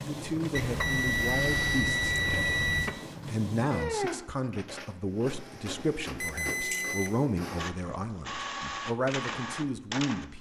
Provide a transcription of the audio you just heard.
Two, they had only wild beasts. And now 6 convicts of the worst description, perhaps, were roaming over their island. Or rather, the confused wound